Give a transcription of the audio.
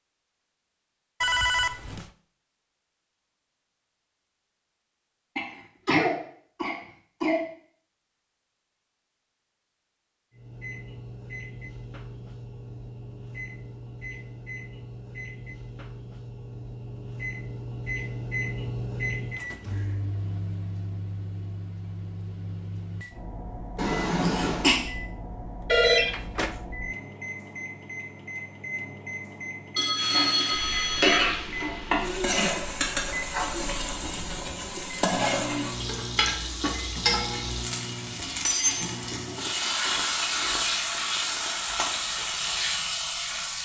(no speech)